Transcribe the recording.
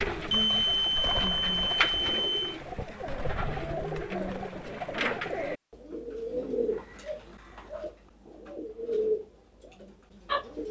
(no speech)